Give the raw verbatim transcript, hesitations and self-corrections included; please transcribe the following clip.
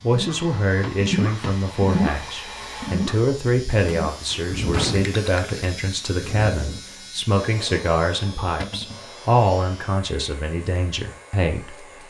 Voices were heard issuing from the forehatch, and two or three petty officers were seated about the entrance to the cabin, smoking cigars and pipes, all unconscious of any danger. Hate,